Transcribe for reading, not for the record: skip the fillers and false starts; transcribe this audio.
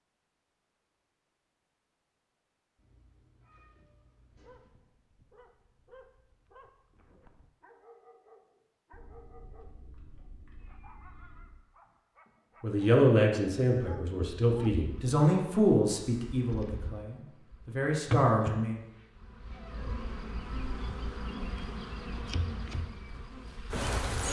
Where the yellowlegs and sandpipers were still feeding. 'Tis only fools speak evil of the clay. The very stars are made.